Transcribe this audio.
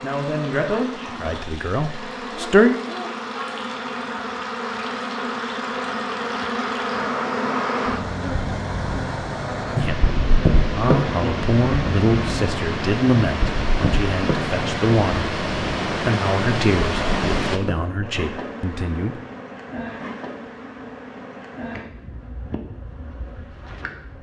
Now then, Gretel, cried to the girl, stir. How the poor little sister did lament when she had to fetch the water, and how her tears would flow down her cheek. Continued.